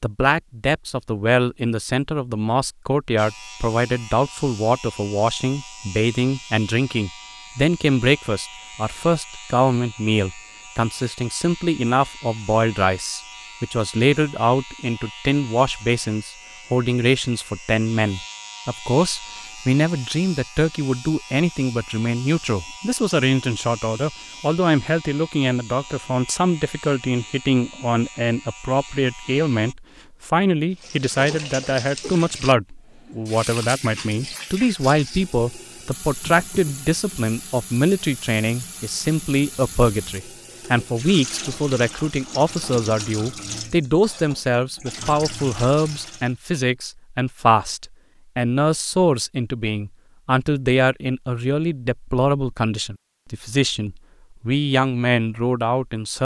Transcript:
The black depths of the well in the center of the mosque courtyard provided doubtful water for washing, bathing, and drinking. Then came breakfast, our first government meal, consisting simply enough of boiled rice, which was ladled out into tin wash basins holding rations for 10 men. Of course, we never dreamed that Turkey would do anything but remain neutral. This was arranged in short order. Although I'm healthy looking and the doctor found some difficulty in hitting on an appropriate ailment, finally he decided that I had too much blood, whatever that might mean. To these wild people, the protracted discipline of military training is simply a purgatory. And for weeks before the recruiting officers are due, they dose themselves with powerful herbs and physics and fast, and nurse sores into being until they are in a really deplorable condition. The physician, we young men rode out in search